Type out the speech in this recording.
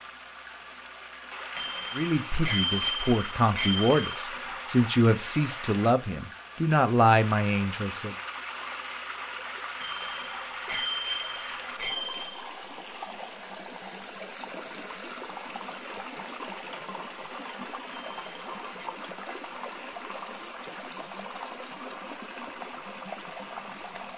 Really pity this poor Comte de Wardes, since you have ceased to love him. Do not lie, my angel, said.